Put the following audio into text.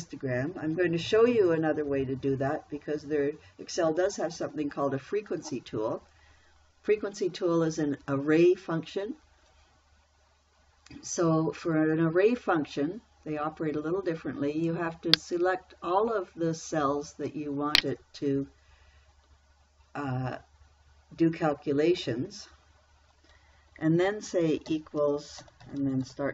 histogram. I'm going to show you another way to do that because Excel does have something called a frequency tool. Frequency tool is an array function. So for an array function, they operate a little differently. You have to select all of the cells that you want it to do calculations, and then say equals, and then start